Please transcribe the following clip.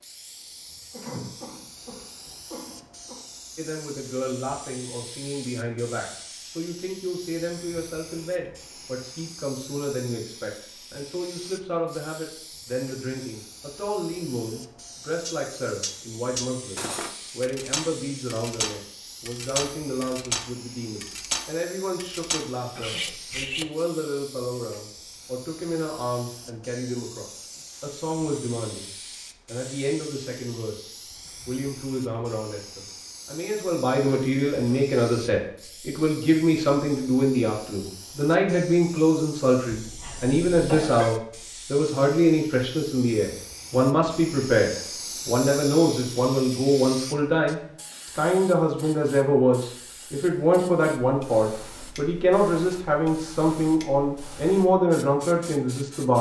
Say them with a girl laughing or singing behind your back. So you think you'll say them to yourself in bed, but sleep comes sooner than you expect. And so you slips out of the habit. Then you're drinking. A tall, lean woman, dressed like Sarah in white muslin, wearing amber beads around her neck, was dancing the dances with the demon. And everyone shook with laughter when she whirled the little fellow around, or took him in her arms and carried him across. A song was demanded, and at the end of the second verse, William threw his arm around Esther. I may as well buy the material and make another set. It will give me something to do in the afternoon. The night had been close and sultry, and even at this hour, there was hardly any freshness in the air. One must be prepared. One never knows if one will go once full time. Kind a husband as ever was, if it weren't for that one fault. But he cannot resist having something on any more than a drunkard can resist the bar.